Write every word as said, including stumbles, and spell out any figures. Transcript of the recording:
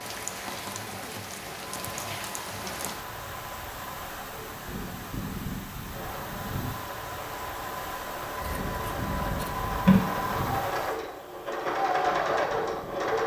(no speech)